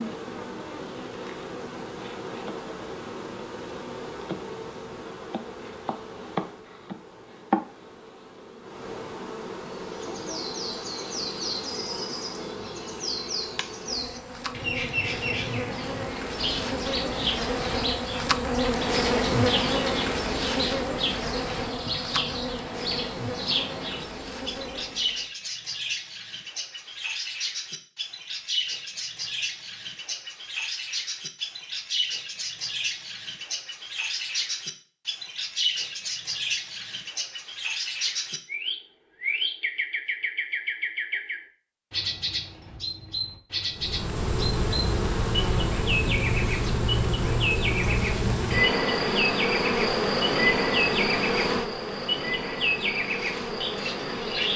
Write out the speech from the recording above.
(no speech)